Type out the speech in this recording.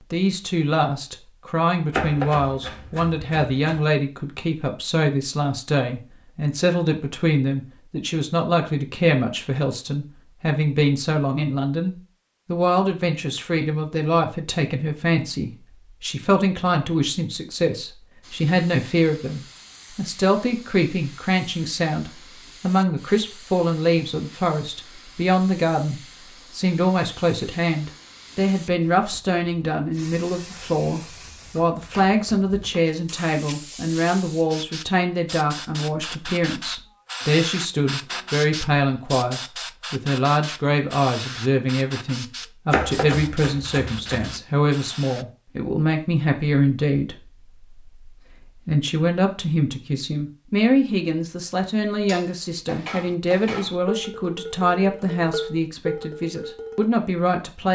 These two last, crying between whiles, wondered how the young lady could keep up so this last day, and settled it between them that she was not likely to care much for Helston, having been so long in London. The wild adventurous freedom of their life had taken her fancy. She felt inclined to wish them success. She had no fear of them. A stealthy, creeping, cranching sound among the crisp fallen leaves of the forest beyond the garden seemed almost close at hand. There had been rough stoning done in the middle of the floor, while the flags under the chairs and table and round the walls retained their dark, unwashed appearance. There she stood, very pale and quiet, with her large grave eyes observing everything, up to every present circumstance, however small. "It will make me happier indeed." And she went up to him to kiss him. Mary Higgins, the slatternly younger sister, had endeavoured as well as she could to tidy up the house for the expected visit. It would not be right to play